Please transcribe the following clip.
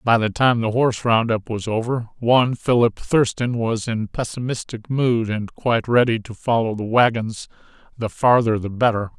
By the time the horse roundup was over, one Philip Thurston was in pessimistic mood and quite ready to follow the wagons, the farther the better.